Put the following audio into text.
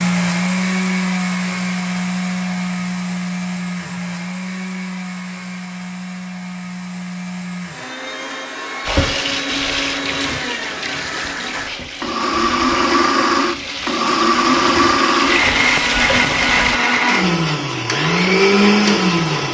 (no speech)